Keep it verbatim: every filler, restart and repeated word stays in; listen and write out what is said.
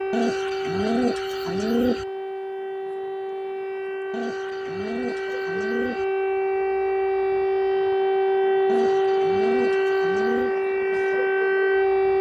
(no speech)